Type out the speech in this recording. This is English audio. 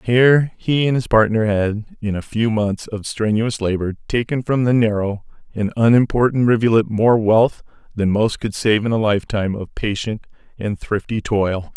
Here, he and his partner had, in a few months of strenuous labor, taken from the narrow and unimportant rivulet more wealth than most could save in a lifetime of patient and thrifty toil.